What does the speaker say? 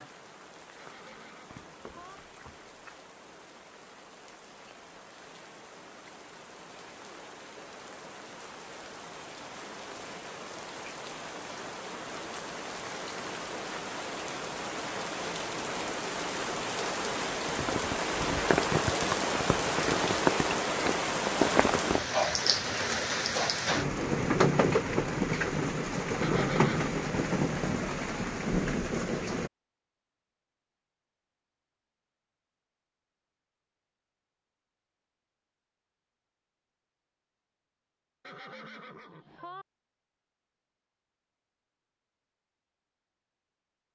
Huh?